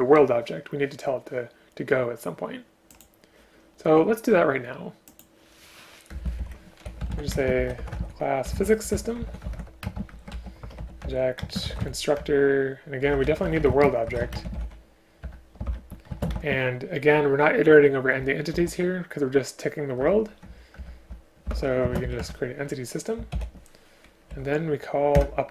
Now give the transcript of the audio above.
world object. We need to tell it to go at some point. So let's do that right now. We'll just say class physics system, object constructor, and again, we definitely need the world object. And again, we're not iterating over any entities here because we're just ticking the world. So we can just create an entity system, and then we call